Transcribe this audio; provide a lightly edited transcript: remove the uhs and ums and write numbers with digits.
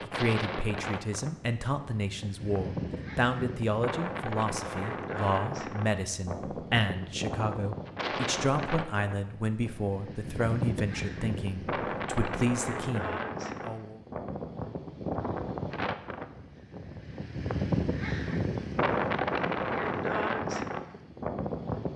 created patriotism and taught the nation's war, founded theology, philosophy, law, medicine, and Chicago. Each dropped one eyelid when before the throne he ventured thinking, 'twould please the king.